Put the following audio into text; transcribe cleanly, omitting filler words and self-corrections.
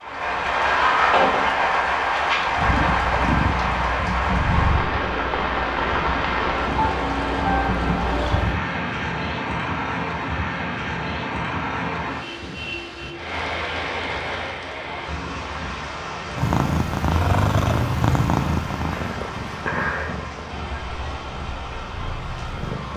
(no speech)